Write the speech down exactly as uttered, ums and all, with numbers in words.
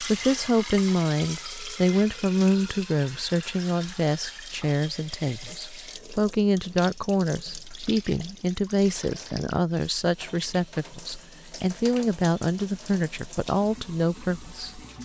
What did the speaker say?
With this hope in mind, they went from room to room, searching on desks, chairs, and tables, poking into dark corners, peeping into vases and other such receptacles, and feeling about under the furniture, but all to no purpose.